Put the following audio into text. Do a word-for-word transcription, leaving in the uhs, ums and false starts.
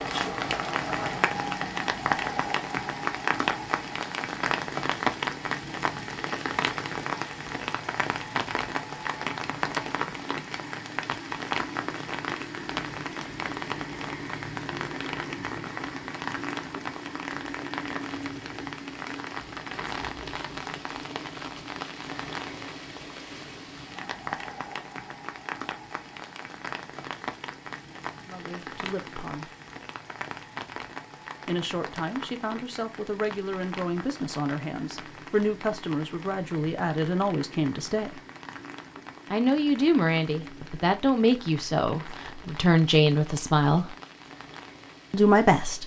To live upon. In a short time, she found herself with a regular and growing business on her hands, for new customers were gradually added and always came to stay. "I know you do, Mirandy, but that don't make you so," returned Jane with a smile. "I'll do my best,"